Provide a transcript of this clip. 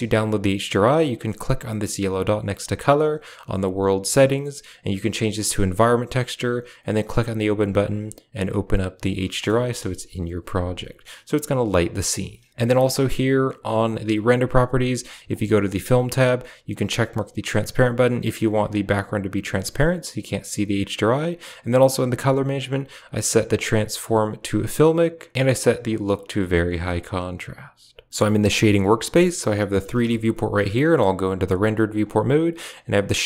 To download the HDRI, you can click on this yellow dot next to color on the world settings, and you can change this to environment texture, and then click on the open button and open up the HDRI so it's in your project. So it's going to light the scene. And then also here on the render properties, if you go to the film tab, you can check mark the transparent button if you want the background to be transparent so you can't see the HDRI. And then also in the color management, I set the transform to filmic, and I set the look to very high contrast. So I'm in the shading workspace, so I have the 3D viewport right here, and I'll go into the rendered viewport mode, and I have the